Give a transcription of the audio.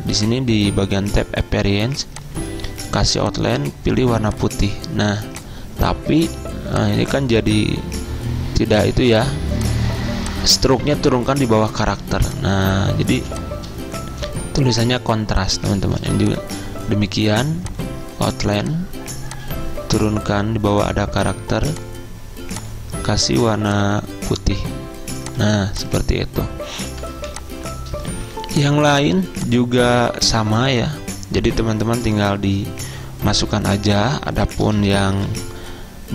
Di sini di bagian tab appearance, kasih outline, pilih warna putih. Nah, tapi ini kan jadi tidak itu ya, stroke-nya turunkan di bawah karakter. Nah, jadi tulisannya kontras, teman-teman. Ini juga demikian, outline turunkan di bawah ada karakter, kasih warna putih. Nah, seperti itu. Yang lain juga sama ya. Jadi teman-teman tinggal dimasukkan aja. Adapun yang